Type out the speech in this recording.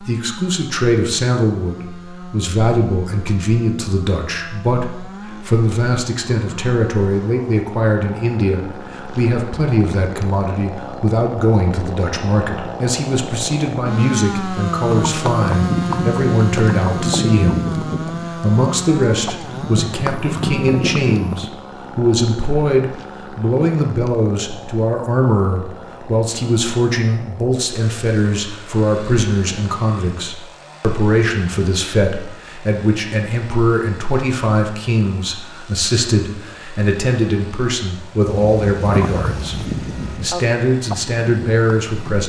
The exclusive trade of sandalwood was valuable and convenient to the Dutch, but from the vast extent of territory lately acquired in India, we have plenty of that commodity without going to the Dutch market. As he was preceded by music and colors fine, everyone turned out to see him. Amongst the rest was a captive king in chains, who was employed blowing the bellows to our armorer whilst he was forging bolts and fetters for our prisoners and convicts. Preparation for this fete, at which an emperor and 25 kings assisted and attended in person with all their bodyguards. Standards and standard bearers were present.